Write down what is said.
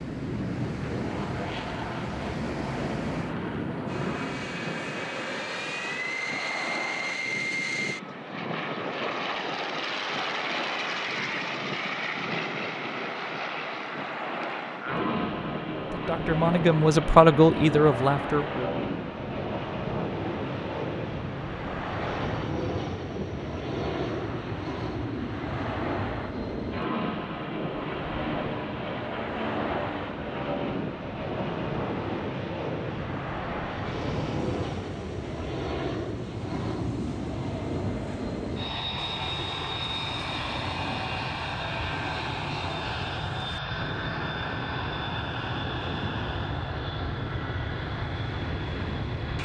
Dr. Monaghan was a prodigal either of laughter or...